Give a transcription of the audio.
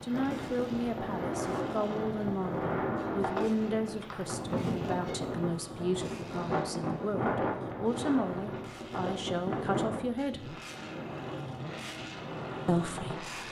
Tonight build me a palace of gold and marble, with windows of crystal, and about it the most beautiful palace in the world, or tomorrow I shall cut off your head. Belfry.